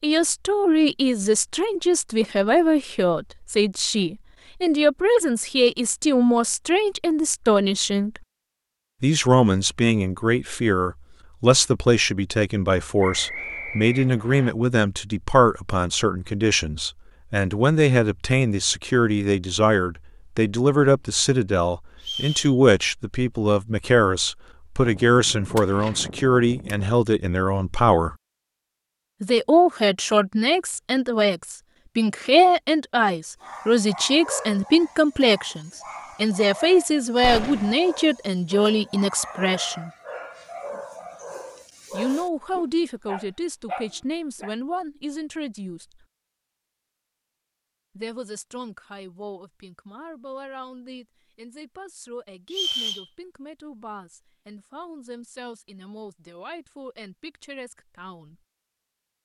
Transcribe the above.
"Your story is the strangest we have ever heard," said she, "and your presence here is still more strange and astonishing." These Romans, being in great fear, lest the place should be taken by force, made an agreement with them to depart upon certain conditions. And when they had obtained the security they desired, they delivered up the citadel, into which the people of Machaerus put a garrison for their own security and held it in their own power. They all had short necks and legs, pink hair and eyes, rosy cheeks and pink complexions, and their faces were good-natured and jolly in expression. You know how difficult it is to catch names when one is introduced. There was a strong high wall of pink marble around it, and they passed through a gate made of pink metal bars and found themselves in a most delightful and picturesque town.